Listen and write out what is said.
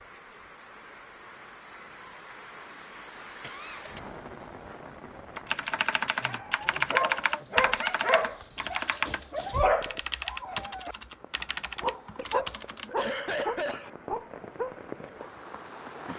(no speech)